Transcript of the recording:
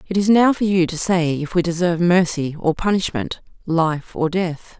It is now for you to say if we deserve mercy or punishment, life or death.